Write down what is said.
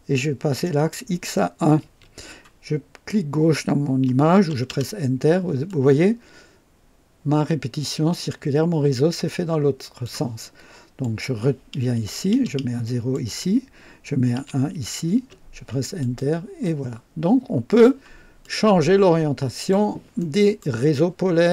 et je vais passer l'axe X à 1. Je clique gauche dans mon image ou je presse Enter. Vous voyez, ma répétition circulaire, mon réseau s'est fait dans l'autre sens. Donc je reviens ici, je mets un 0 ici, je mets un 1 ici, je presse Enter et voilà. Donc on peut changer l'orientation des réseaux polaires.